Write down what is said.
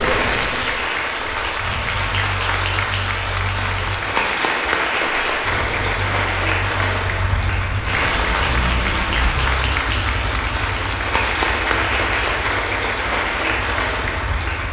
(no speech)